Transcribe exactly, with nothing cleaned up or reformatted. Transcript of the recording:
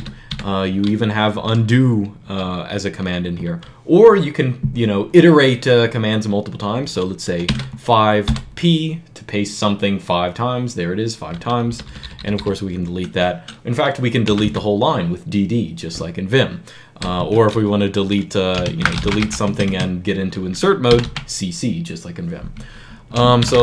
Uh, you even have undo uh, as a command in here. Or you can, you know, iterate uh, commands multiple times. So let's say five P to paste something five times. There it is, five times. And of course we can delete that. In fact, we can delete the whole line with D D, just like in Vim. Uh, or if we want to delete, uh, you know, delete something and get into insert mode, C C, just like in Vim. Um, so